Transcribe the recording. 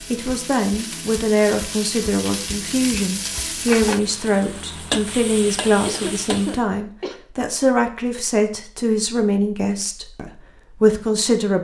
It was then, with an air of considerable confusion, clearing his throat and filling his glass at the same time, that Sir Ratcliffe said to his remaining guest, with considerable